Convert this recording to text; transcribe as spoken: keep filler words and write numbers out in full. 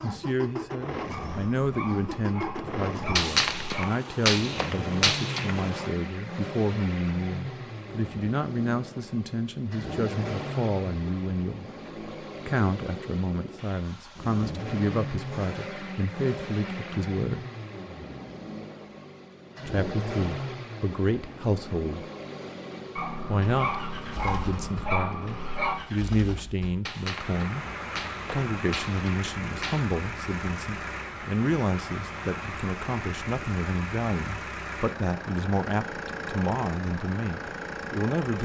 "Monsieur," he said, "I know that you intend to fight a duel. When I tell you that is a message from my Saviour, before whom you kneel, that if you do not renounce this intention, His judgment will fall on you and yours." The Count, after a moment's silence, promised to give up his project, and faithfully kept his word. Chapter three. A Great Household. "Why not?" cried Vincent quietly. "It is neither stained nor torn." "The Congregation of the Mission is humble," said Vincent, "and realizes that it can accomplish nothing of any value, but that it is more apt to mar than to make. It will never do